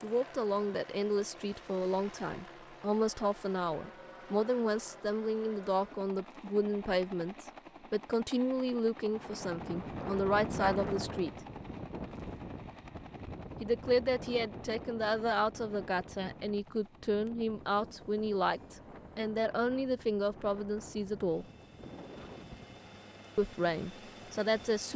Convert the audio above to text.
We walked along that endless street for a long time, almost half an hour, more than once stumbling in the dark on the wooden pavement, but continually looking for something on the right side of the street. He declared that he had taken the other out of the gutter and he could turn him out when he liked, and that only the finger of Providence sees it all. With rain, so that as